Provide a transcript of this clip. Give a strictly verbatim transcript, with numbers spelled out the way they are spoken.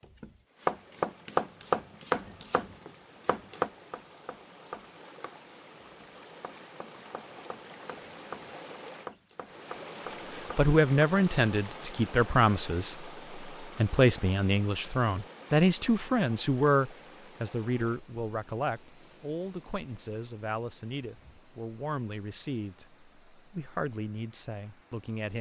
but who have never intended to keep their promises and place me on the English throne. That is, two friends who were, as the reader will recollect, old acquaintances of Alice and Edith, were warmly received, we hardly need say. Looking at him